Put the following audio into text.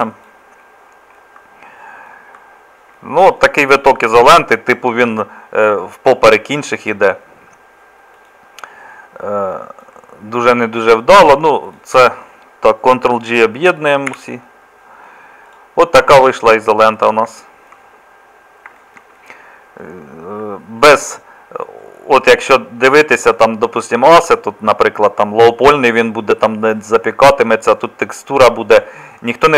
Ну, такий виток ізоленти, типу він впоперек інших іде. Дуже не дуже вдало. Ну, це так, Ctrl-G об'єднуємо всі. От така вийшла ізолента у нас. Без, от якщо дивитися, там, допустимо, асет, тут, наприклад, там лоупольний, він буде там не запікатиметься, тут текстура буде. Ніхто не